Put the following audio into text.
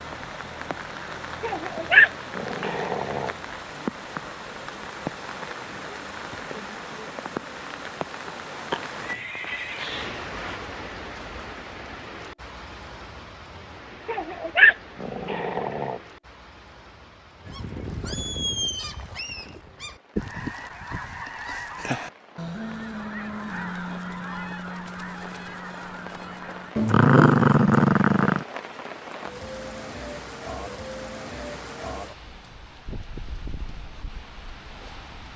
(no speech)